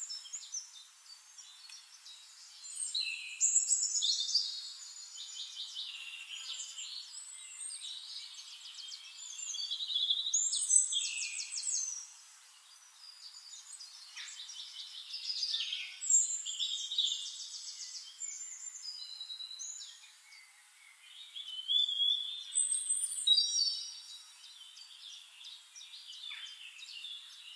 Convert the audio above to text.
(no speech)